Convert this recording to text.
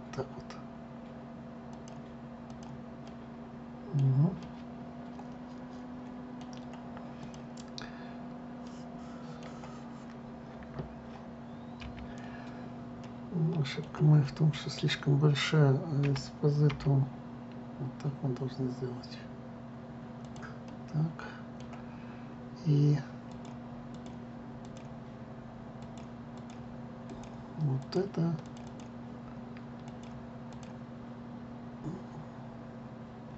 Так вот. Угу. Ошибка моя в том, что слишком большая, а если ПЗ, то вот так мы должны сделать. Так. И вот это.